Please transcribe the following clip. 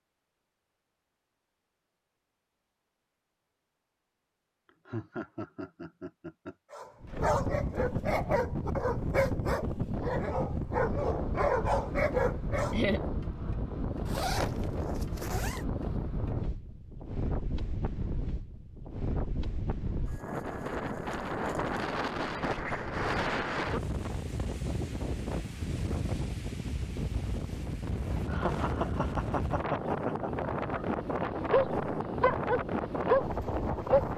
(no speech)